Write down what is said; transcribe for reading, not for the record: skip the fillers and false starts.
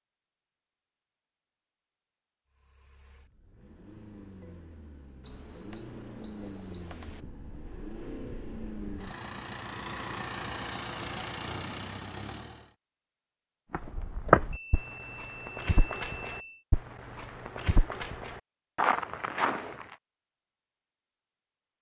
(no speech)